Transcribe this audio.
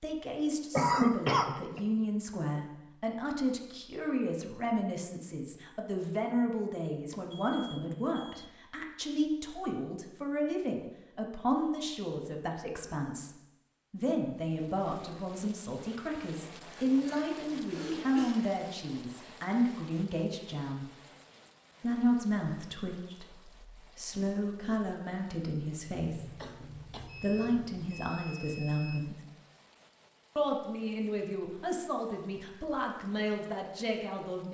They gazed soberly up at Union Square and uttered curious reminiscences of the venerable days when one of them had worked, actually toiled for a living, upon the shores of that expanse. Then they embarked upon some salty crackers, enlivened with camembert cheese and greengage jam. Lanyard's mouth twitched. Slow colour mounted in his face. The light in his eyes was lambent. Brought me in with you, assaulted me, blackmailed that check out of me.